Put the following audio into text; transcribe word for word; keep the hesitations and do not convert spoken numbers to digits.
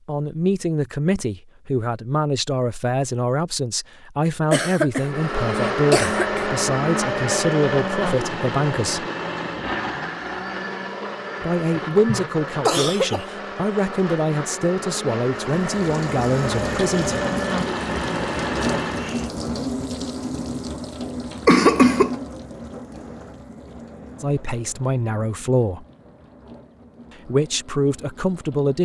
On meeting the committee, who had managed our affairs in our absence, I found everything in perfect order, besides a considerable profit at the bankers. By a whimsical calculation, I reckoned that I had still to swallow twenty-one gallons of prison tea. I paced my narrow floor, which proved a comfortable addition